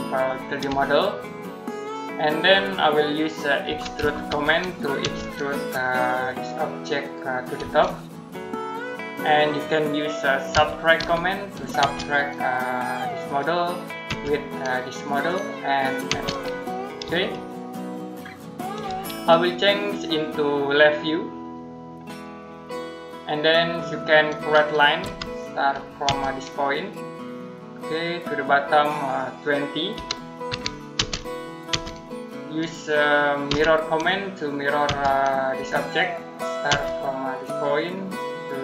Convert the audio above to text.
3D model, and then I will use extrude command to extrude this object to the top, and you can use subtract command to subtract this model with this model. And okay, I will change into left view, and then you can create line start from this point, okay, to the bottom 20. Use mirror command to mirror this object, start from this point